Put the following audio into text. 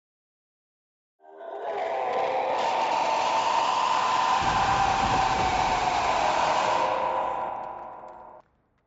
(no speech)